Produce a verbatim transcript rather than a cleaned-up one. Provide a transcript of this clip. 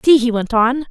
T, he went on,